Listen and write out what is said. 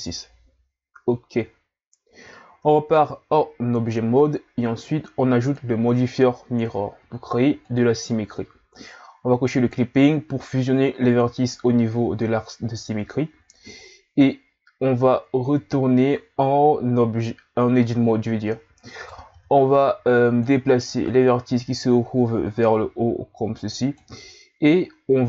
6. Ok. On repart hors objet mode et ensuite on ajoute le modifier mirror pour créer de la symétrie. On va cocher le clipping pour fusionner les vertices au niveau de l'axe de symétrie. Et on va retourner en edit mode, je veux dire. On va déplacer les vertices qui se retrouvent vers le haut comme ceci. Et on